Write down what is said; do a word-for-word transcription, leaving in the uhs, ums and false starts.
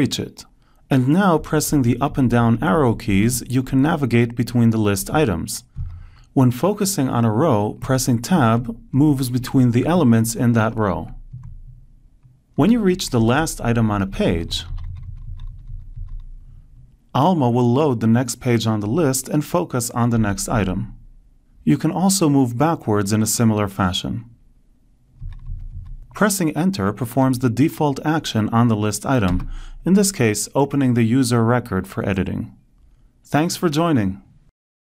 reach it. And now, pressing the up and down arrow keys, you can navigate between the list items. When focusing on a row, pressing Tab moves between the elements in that row. When you reach the last item on a page, Alma will load the next page on the list and focus on the next item. You can also move backwards in a similar fashion. Pressing Enter performs the default action on the list item, in this case, opening the user record for editing. Thanks for joining.